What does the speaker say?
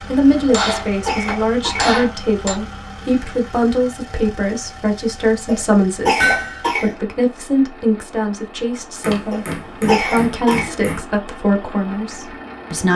In the middle of the space was a large covered table, heaped with bundles of papers, registers and summonses, with magnificent inkstands of chased silver and with high candlesticks at the four corners.